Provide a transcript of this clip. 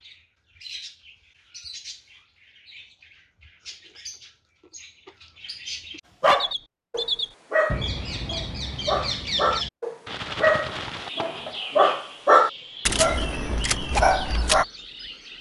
(no speech)